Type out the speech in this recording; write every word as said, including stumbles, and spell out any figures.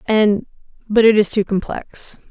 and but it is too complex.